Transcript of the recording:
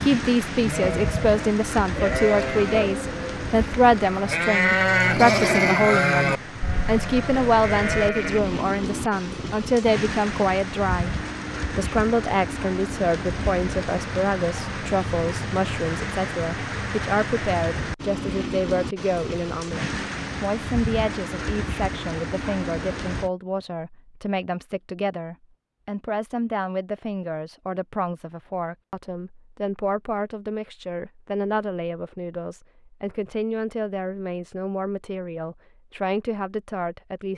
Keep these species exposed in the sun for 2 or 3 days, then thread them on a string, practicing the holding them, and keep in a well-ventilated room or in the sun until they become quite dry. The scrambled eggs can be served with points of asparagus, truffles, mushrooms, etc., which are prepared just as if they were to go in an omelette. Moisten the edges of each section with the finger dipped in cold water to make them stick together, and press them down with the fingers or the prongs of a fork. Then pour part of the mixture, then another layer of noodles, and continue until there remains no more material, trying to have the tart at least